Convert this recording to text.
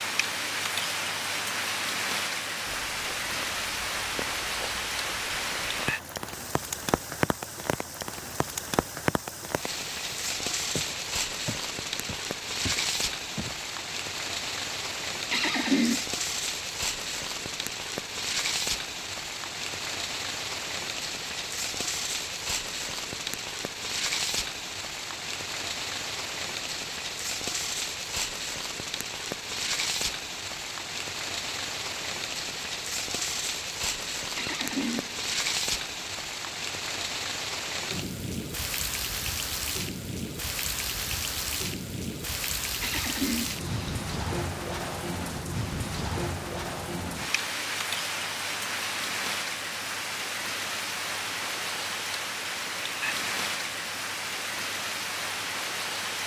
(no speech)